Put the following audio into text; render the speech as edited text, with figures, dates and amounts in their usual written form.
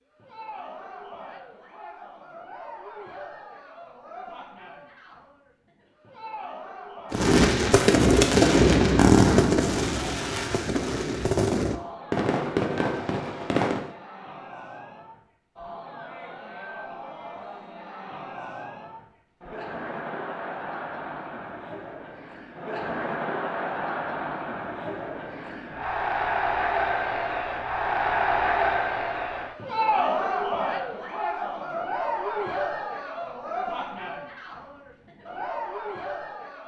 (no speech)